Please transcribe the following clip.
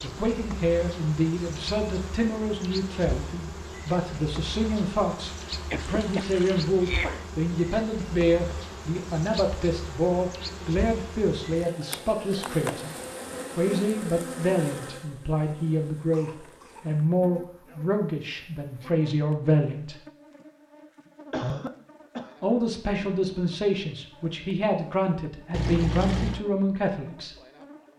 Waiting here, indeed, observed the timorous neutrality, but the Sicilian fox, the Presbyterian wolf, the independent bear, the Anabaptist boar glared fiercely at the spotless creature. Crazy but valiant, implied he of the grove, and more roguish than crazy or valiant. All the special dispensations which he had granted had been granted to Roman Catholics.